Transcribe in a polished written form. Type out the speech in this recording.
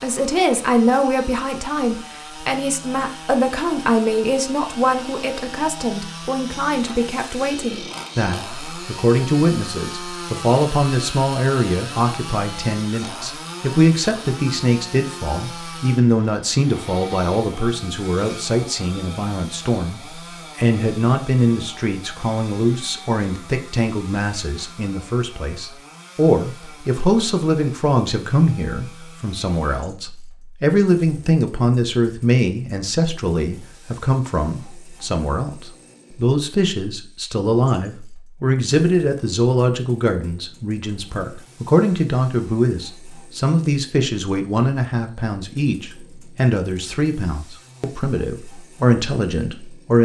As it is, I know we are behind time, and the Count, I mean, is not one who is accustomed or inclined to be kept waiting. That, according to witnesses, the fall upon this small area occupied 10 minutes. If we accept that these snakes did fall, even though not seen to fall by all the persons who were out sightseeing in a violent storm, and had not been in the streets crawling loose or in thick tangled masses in the first place, or if hosts of living frogs have come here from somewhere else, every living thing upon this earth may, ancestrally, have come from somewhere else. Those fishes, still alive, were exhibited at the Zoological Gardens, Regent's Park. According to Dr. Buis, some of these fishes weighed 1.5 pounds each, and others 3 pounds. Primitive, or intelligent,